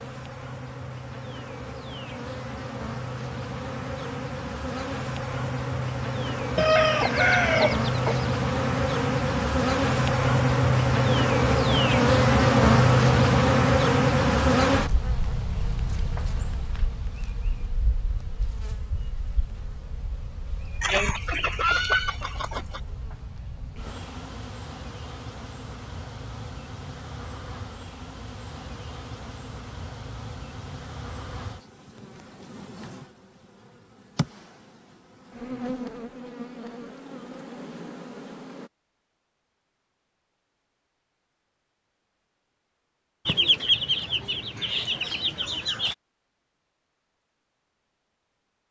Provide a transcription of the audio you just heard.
(no speech)